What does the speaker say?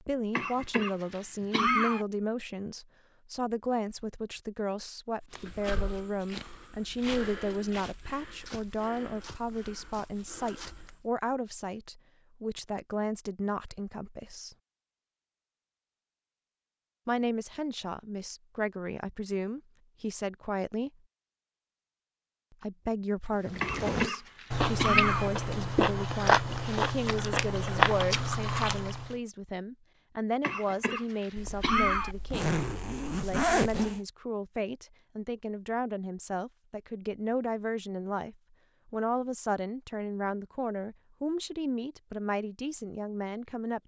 Billy, watching the little scene with mingled emotions, saw the glance with which the girl swept the bare little room, and she knew that there was not a patch or darn or poverty spot in sight or out of sight which that glance did not encompass. "My name is Henshaw, Miss Greggory, I presume," he said quietly. "I beg your pardon, of course," she said in a voice that was bitterly quiet. When the king was as good as his word, St. Kavin was pleased with him, and then it was that he made himself known to the king. Blake, lamenting his cruel fate, and thinking of drowning himself, that could get no diversion in life, when all of a sudden, turning round the corner, whom should he meet but a mighty decent young man coming up